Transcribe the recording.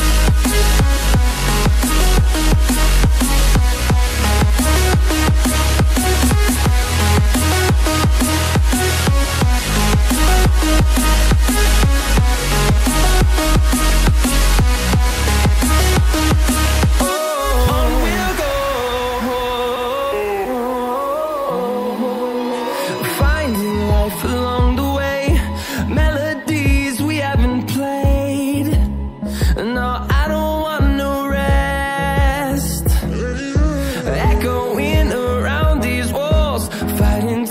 Along the way, melodies we haven't played. No, I don't want no rest. Echoing around these walls, fighting